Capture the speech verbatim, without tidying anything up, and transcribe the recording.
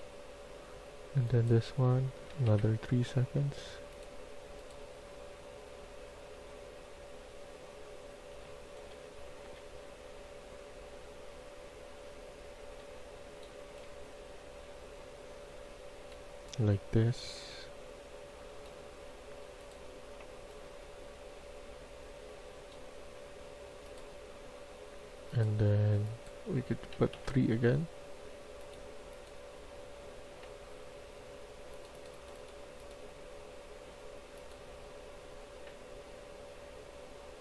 And then this one, another three seconds. Like this. And then we could put three again.